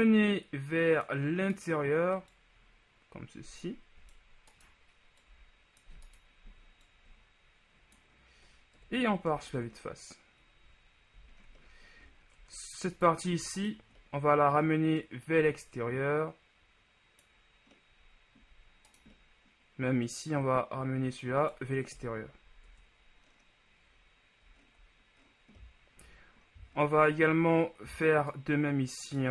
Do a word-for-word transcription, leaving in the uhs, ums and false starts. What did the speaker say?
Venez vers l'intérieur, comme ceci. Et on part sur la vue de face. Cette partie ici, on va la ramener vers l'extérieur. Même ici, on va ramener celui-là vers l'extérieur. On va également faire de même ici.